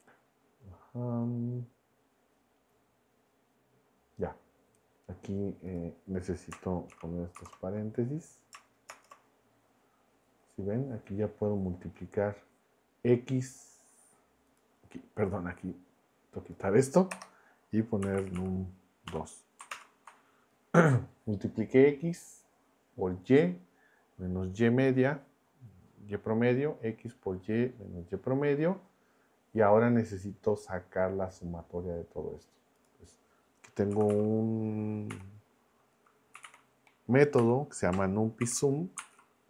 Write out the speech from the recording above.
Ya, aquí necesito poner estos paréntesis. Si ven, aquí ya puedo multiplicar x. Aquí, perdón, aquí tengo que quitar esto y poner un 2. Multipliqué x por y menos y media, y promedio, x por y menos y promedio, y ahora necesito sacar la sumatoria de todo esto. Pues, aquí tengo un método que se llama numpysum,